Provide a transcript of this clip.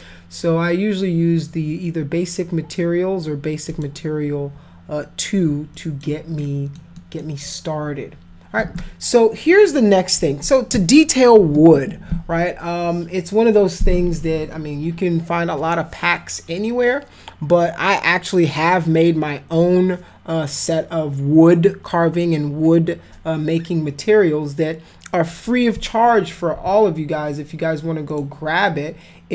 So I usually use the either basic materials or basic material 2 to get me started. All right, so here's the next thing. So to detail wood, right? It's one of those things that, I mean, you can find a lot of packs anywhere, but I actually have made my own set of wood carving and wood making materials that are free of charge for all of you guys if you guys want to go grab it.